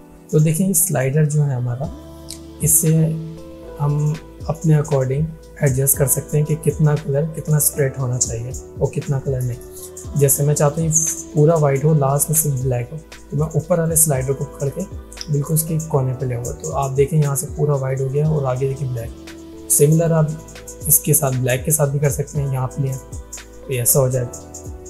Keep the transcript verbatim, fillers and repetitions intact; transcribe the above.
तो देखें स्लाइडर जो है हमारा, इससे हम अपने अकॉर्डिंग एडजस्ट कर सकते हैं कि कितना कलर कितना स्प्रेड होना चाहिए और कितना कलर नहीं। जैसे मैं चाहता हूँ पूरा वाइट हो, लास्ट में सिर्फ ब्लैक हो, तो मैं ऊपर वाले स्लाइडर को पकड़ के बिल्कुल उसके कोने पे ले आऊँगा। तो आप देखें यहाँ से पूरा वाइट हो गया और आगे देखिए ब्लैक। सिमिलर आप इसके साथ ब्लैक के साथ भी कर सकते हैं, यहाँ पे लें तो ऐसा हो जाएगा।